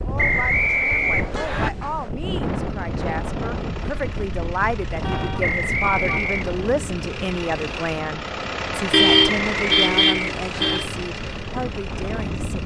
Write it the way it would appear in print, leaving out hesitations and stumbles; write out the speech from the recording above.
All right, tramway. Oh, by all means, cried Jasper, perfectly delighted that he could get his father even to listen to any other plan. He sat timidly down on the edge of the seat, hardly daring to sit